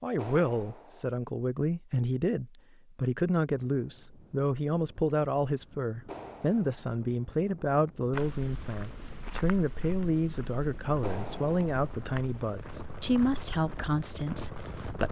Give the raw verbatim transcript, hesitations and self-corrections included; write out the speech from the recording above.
"I will," said Uncle Wiggily, and he did, but he could not get loose, though he almost pulled out all his fur. Then the sunbeam played about the little green plant, turning the pale leaves a darker color and swelling out the tiny buds. She must help Constance, but